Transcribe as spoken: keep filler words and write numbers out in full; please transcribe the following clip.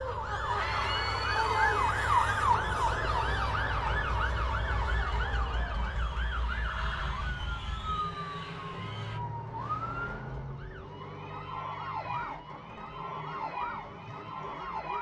(no speech)